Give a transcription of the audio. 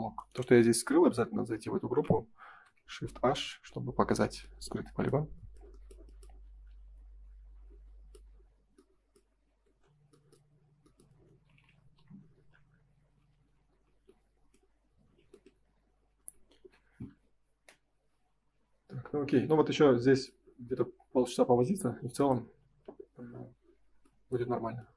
То, что я здесь скрыл, обязательно зайти в эту группу. Shift-H, чтобы показать скрытый полигон. Так, ну окей. Ну вот еще здесь где-то полчаса повозиться, и в целом будет нормально.